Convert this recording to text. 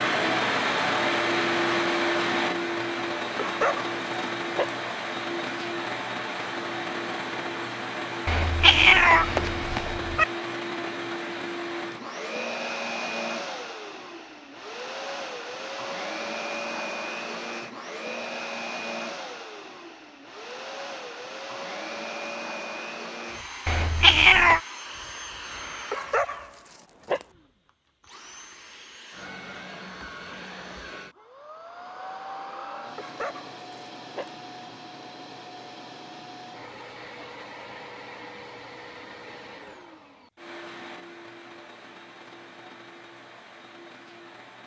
(no speech)